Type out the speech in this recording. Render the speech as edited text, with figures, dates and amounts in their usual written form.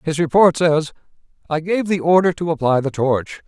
His report says, "I gave the order to apply the torch.